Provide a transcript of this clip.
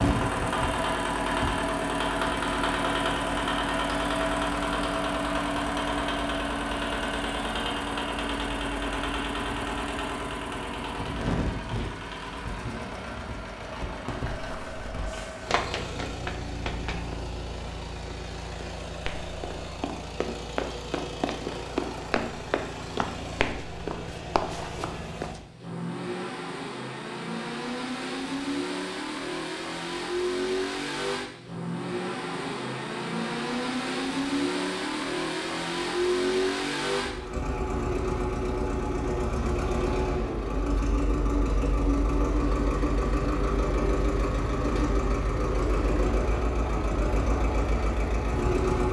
(no speech)